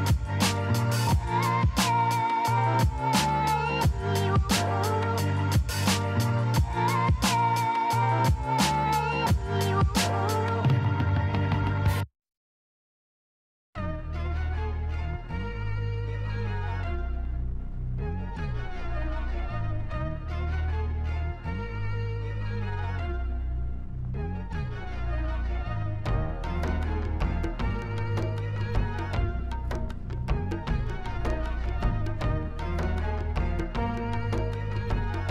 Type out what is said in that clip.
(no speech)